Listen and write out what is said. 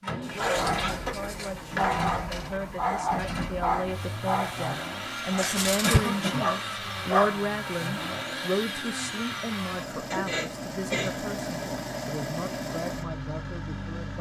heard that Miss Nightingale lay at the point of death, and the Commander-in-Chief, Lord Raglan, rode through sleet and mud for hours to visit her personally. It was much glad my daughter would